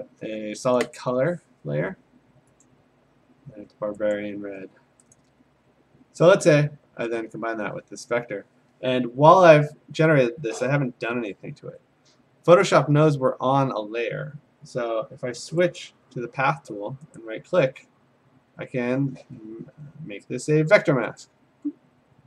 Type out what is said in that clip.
a solid color layer. And it's Barbarian Red. So let's say I then combine that with this vector. And while I've generated this, I haven't done anything to it. Photoshop knows we're on a layer. So if I switch to the path tool and right click, I can make this a vector mask.